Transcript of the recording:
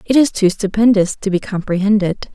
It is too stupendous to be comprehended.